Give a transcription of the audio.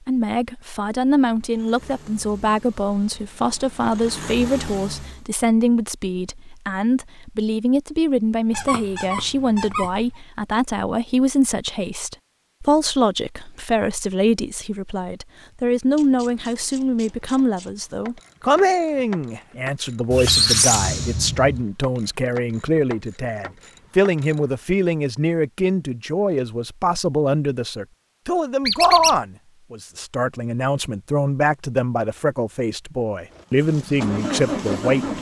and Meg, far down the mountain, looked up and saw Bag o' Bones, her foster father's favourite horse, descending with speed, and, believing it to be ridden by Mr. Hager, she wondered why, at that hour, he was in such haste. "False logic, fairest of ladies," he replied. "There is no knowing how soon we may become lovers, though." "Coming!" answered the voice of the guide, its strident tones carrying clearly to Tad, filling him with a feeling as near akin to joy as was possible under the circumstances. "2 of them gone!" was the startling announcement thrown back to them by the freckle-faced boy. "Living thing except the white